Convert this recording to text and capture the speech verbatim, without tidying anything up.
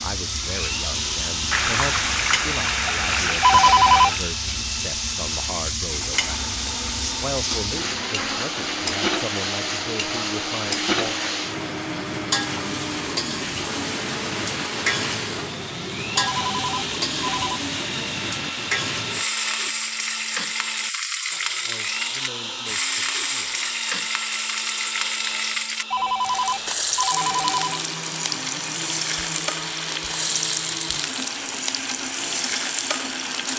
I was very young then. Perhaps you like the idea of traveling down those few steps on the hard road of life. Well, for me it was pleasant to have someone like to go to with my small remained most sincere.